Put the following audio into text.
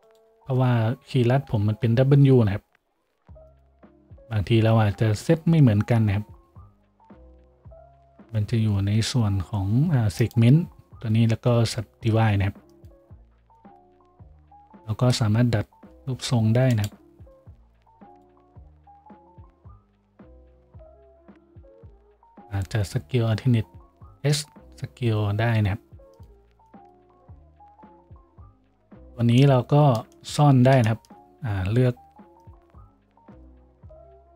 เพราะว่าคีย์ลัดผมมันเป็น W นะครับบางทีเราอาจจะเซตไม่เหมือนกันนะครับมันจะอยู่ในส่วนของsegment ตัวนี้แล้วก็ subdivide นะครับเราก็สามารถดัดรูปทรงได้นะครับอาจจะ Scale Alternate S Scale ได้นะครับวันนี้เราก็ซ่อนได้นะครับเลือก